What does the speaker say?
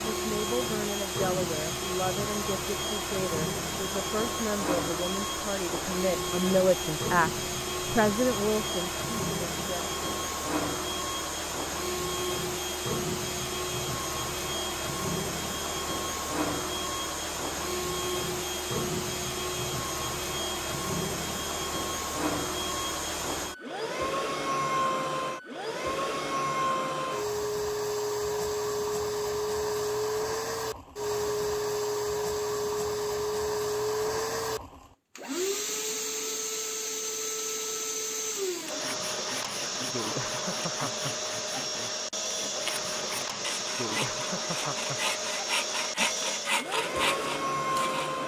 Miss Mabel Vernon of Delaware, beloved and gifted crusader, was the first member of the Women's Party to commit a militant act. President Wilson tweeted and said,